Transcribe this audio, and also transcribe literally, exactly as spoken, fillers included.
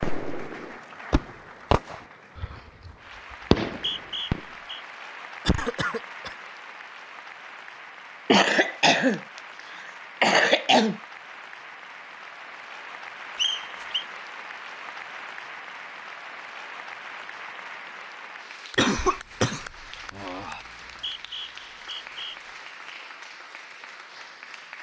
(no speech)